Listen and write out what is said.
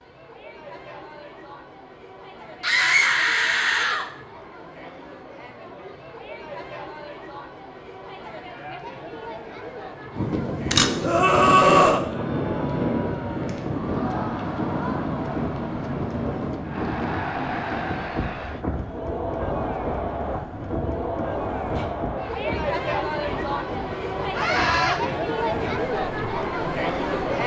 (no speech)